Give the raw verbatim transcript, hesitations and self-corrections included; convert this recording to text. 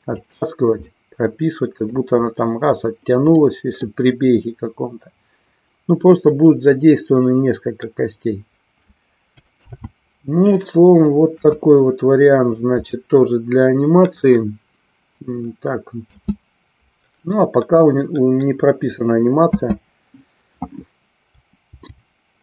оттаскивать, прописывать, как будто она там раз оттянулась, если при беге каком-то. Ну, просто будут задействованы несколько костей. Ну, словом, вот такой вот вариант, значит, тоже для анимации. Так. Ну, а пока не прописана анимация.